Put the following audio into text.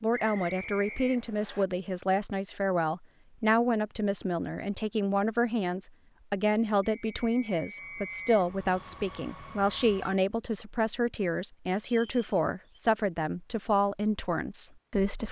Lord Elmwood, after repeating to Miss Woodley his last night's farewell, now went up to Miss Milner, and taking one of her hands, again held it between his, but still without speaking, while she, unable to suppress her tears, as heretofore, suffered them to fall in torrents.